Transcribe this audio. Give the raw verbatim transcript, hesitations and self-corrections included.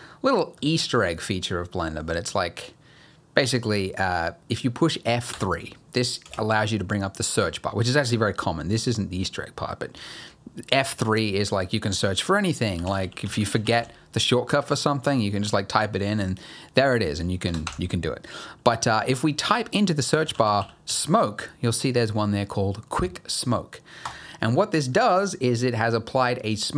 little Easter egg feature of Blender, but it's like basically uh, if you push F three, this allows you to bring up the search bar, which is actually very common. This isn't the Easter egg part, but F three is like you can search for anything. Like if you forget the shortcut for something, you can just like type it in and there it is, and you can you can do it. But uh, if we type into the search bar smoke, you'll see there's one there called Quick Smoke. And what this does is it has applied a smoke